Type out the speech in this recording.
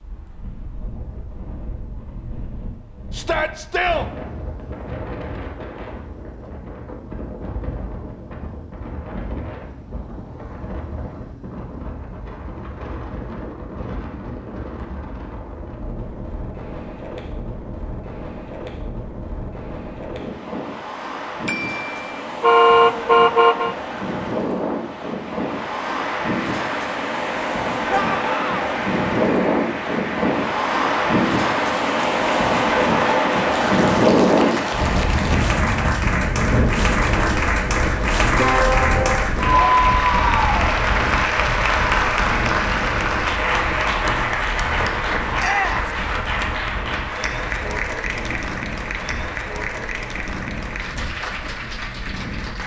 Stand still!